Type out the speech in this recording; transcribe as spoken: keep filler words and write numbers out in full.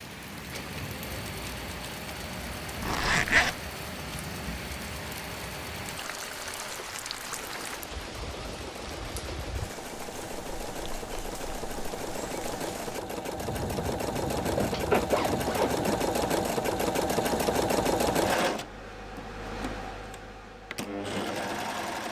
(no speech)